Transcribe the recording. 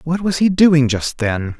What was he doing just then?